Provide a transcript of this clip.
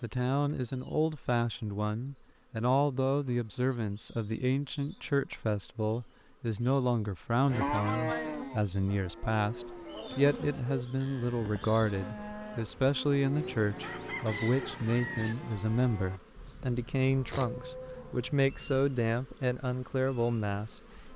The town is an old-fashioned one, and although the observance of the ancient church festival is no longer frowned upon, as in years past, yet it has been little regarded, especially in the church of which Nathan is a member. And decaying trunks, which make so damp and unclearable mass